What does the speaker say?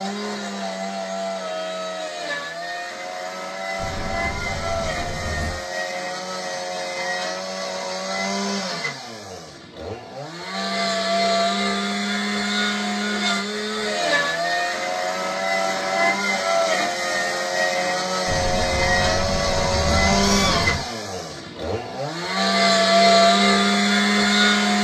(no speech)